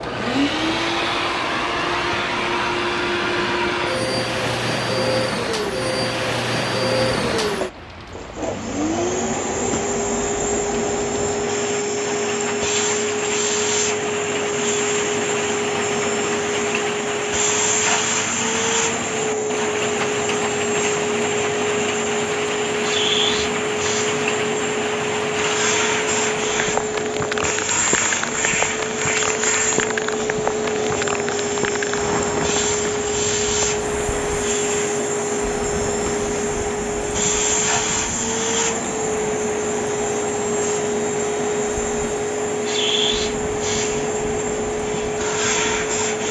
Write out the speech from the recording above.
(no speech)